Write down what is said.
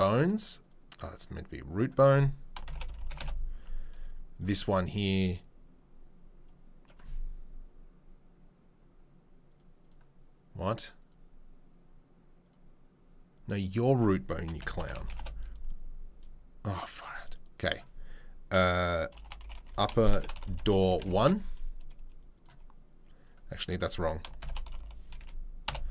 bones. Oh, it's meant to be root bone. This one here. What? No, your root bone, you clown. Oh, fuck. Okay. Upper door 1. Actually, that's wrong.